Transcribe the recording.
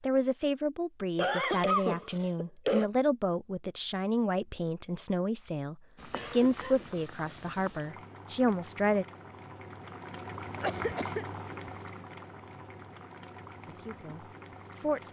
There was a favorable breeze this Saturday afternoon, and the little boat with its shining white paint and snowy sail skimmed swiftly across the harbor. She almost dreaded a pupil. Fort's